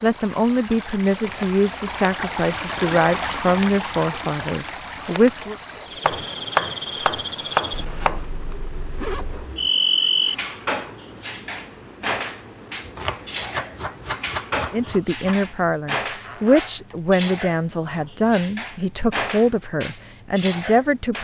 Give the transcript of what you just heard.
Let them only be permitted to use the sacrifices derived from their forefathers, into the inner parlour, which, when the damsel had done, he took hold of her, and endeavoured to